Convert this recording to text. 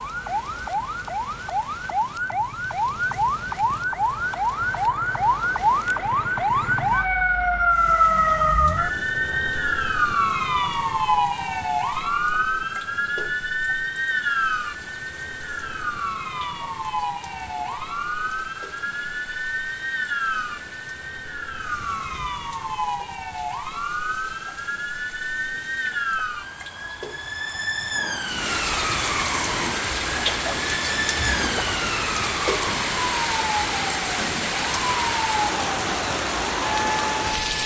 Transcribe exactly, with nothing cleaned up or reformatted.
(no speech)